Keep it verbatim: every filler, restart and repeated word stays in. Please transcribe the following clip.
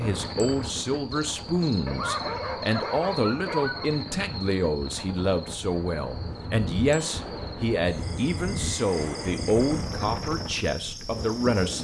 his old silver spoons, and all the little intaglios he loved so well. And yes, he had even sold the old copper chest of the Renaissance.